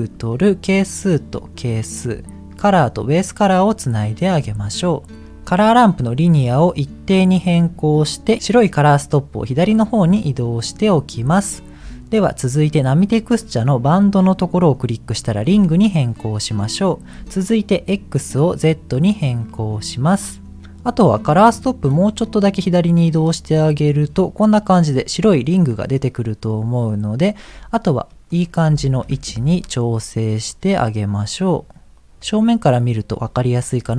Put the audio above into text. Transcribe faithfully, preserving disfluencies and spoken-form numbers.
取る係数と係数、カラーとベースカラーをつないであげましょう。カラーランプのリニアを一定に変更して、白いカラーストップを左の方に移動しておきます。では続いて波テクスチャのバンドのところをクリックしたらリングに変更しましょう。続いて X を Z に変更します。あとはカラーストップもうちょっとだけ左に移動してあげると、こんな感じで白いリングが出てくると思うので、あとはいい感じの位置に調整してあげましょう。正面から見ると分かりやすいかな